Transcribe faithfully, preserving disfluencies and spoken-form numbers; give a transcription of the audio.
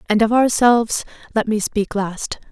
And of ourselves let me speak last.